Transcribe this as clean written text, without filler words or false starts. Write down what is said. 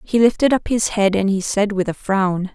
He lifted up his head and he said with a frown,